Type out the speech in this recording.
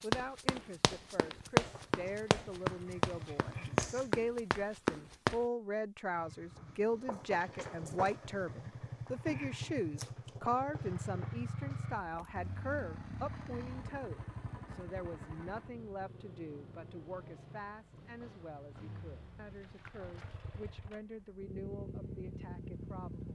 Without interest at first, Chris stared at the little Negro boy, so gaily dressed in full red trousers, gilded jacket, and white turban. The figure's shoes, carved in some Eastern style, had curved, up-pointing toes, so there was nothing left to do but to work as fast and as well as he could. Matters occurred which rendered the renewal of the attack improbable.